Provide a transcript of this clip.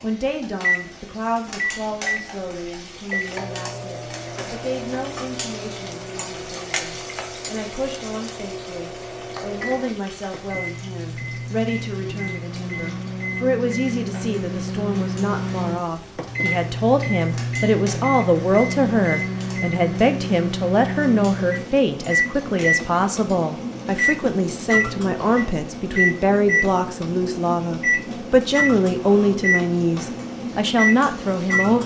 When day dawned, the clouds were crawling slowly and becoming more massive, but gave no intimation of immediate danger, and I pushed on faithfully, though holding myself well in hand, ready to return to the timber, for it was easy to see that the storm was not far off. He had told him that it was all the world to her, and had begged him to let her know her fate as quickly as possible. I frequently sank to my armpits between buried blocks of loose lava, but generally only to my knees. I shall not throw him over.